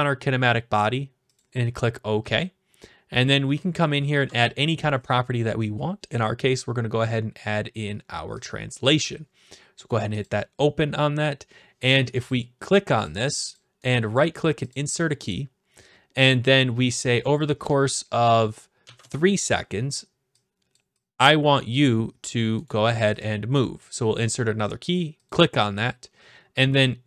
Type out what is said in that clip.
on our kinematic body and click OK. And then we can come in here and add any kind of property that we want. In our case, we're going to go ahead and add in our translation. So go ahead and hit that open on that. And if we click on this and right click and insert a key, and then we say over the course of 3 seconds, I want you to go ahead and move. So we'll insert another key, click on that, and then